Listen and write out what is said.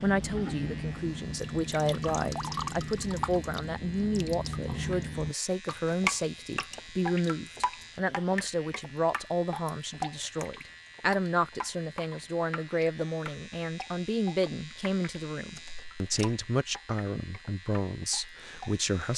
When I told you the conclusions at which I had arrived, I put in the foreground that Mimi Watford should, for the sake of her own safety, be removed, and that the monster which had wrought all the harm should be destroyed. Adam knocked at Sir Nathaniel's door in the grey of the morning, and, on being bidden, came into the room. Contained much iron and bronze, which her husband